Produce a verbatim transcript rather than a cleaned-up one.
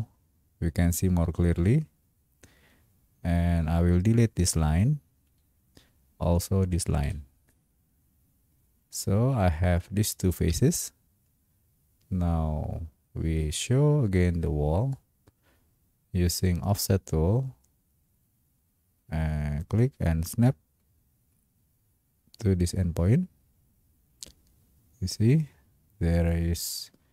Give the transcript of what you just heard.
we can see more clearly. And I will delete this line, also this line. So I have these two faces. Now we show again the wall using offset tool, and click and snap to this endpoint. You see there is